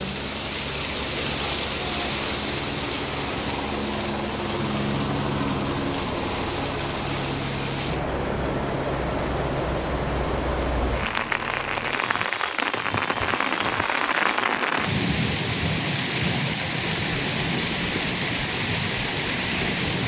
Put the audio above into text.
(no speech)